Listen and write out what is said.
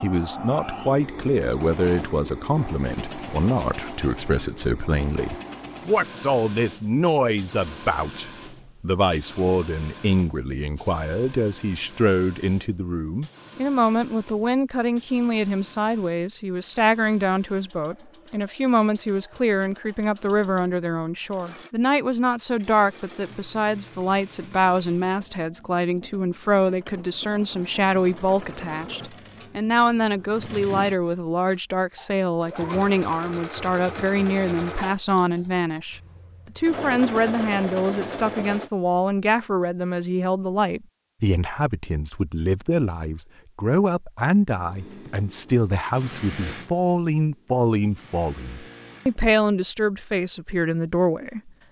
He was not quite clear whether it was a compliment or not, to express it so plainly. "What's all this noise about?" the Vice Warden angrily inquired as he strode into the room. In a moment, with the wind cutting keenly at him sideways, he was staggering down to his boat. In a few moments he was clear and creeping up the river under their own shore. The night was not so dark but that besides the lights at bows and mastheads gliding to and fro, they could discern some shadowy bulk attached. And now and then a ghostly lighter with a large dark sail like a warning arm would start up very near them, pass on, and vanish. The two friends read the handbill as it stuck against the wall, and Gaffer read them as he held the light. The inhabitants would live their lives, grow up and die, and still the house would be falling. A pale and disturbed face appeared in the doorway.